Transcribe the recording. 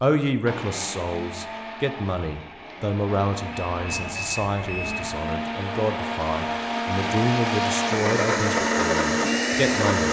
O ye reckless souls, get money, though morality dies and society is dishonoured and God defied, and the doom of the destroyed opens before you. Get money.